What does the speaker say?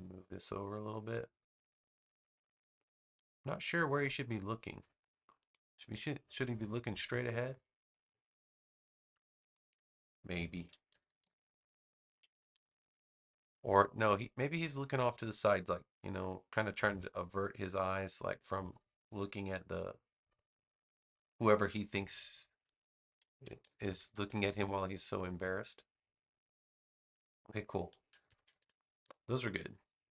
Move this over a little bit. Not sure where he should be looking. Should he be looking straight ahead? Maybe. Or no, maybe he's looking off to the side, like, you know, kind of trying to avert his eyes, like from looking at whoever he thinks is looking at him while he's so embarrassed. Okay, cool. Those are good.